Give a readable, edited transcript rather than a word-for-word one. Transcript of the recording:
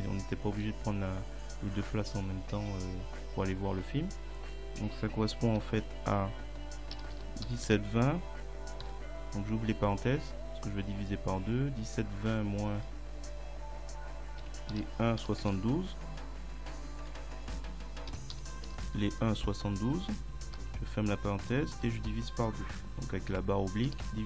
on n'était pas obligé de prendre les deux places en même temps pour aller voir le film. Donc ça correspond en fait à 17,20. Donc j'ouvre les parenthèses parce que je vais diviser par 2. 17,20 moins les 1,72. Les 1,72. Je ferme la parenthèse et je divise par 2. Donc avec la barre oblique,